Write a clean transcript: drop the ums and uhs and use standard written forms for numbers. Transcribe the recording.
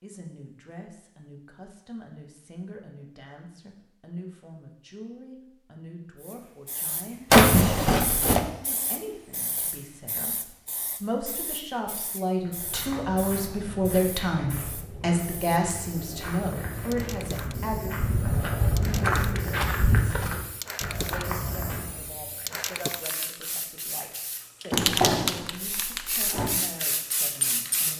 is a new dress, a new custom, a new singer, a new dancer, a new form of jewelry, a new dwarf or giant, anything to be set up. Most of the shops lighted 2 hours before their time, as the gas seems to know, or it has an address.